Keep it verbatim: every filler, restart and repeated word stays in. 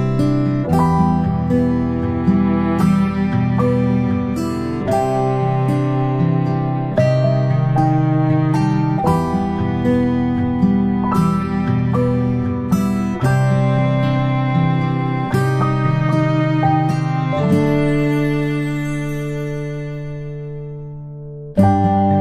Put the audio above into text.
(no speech)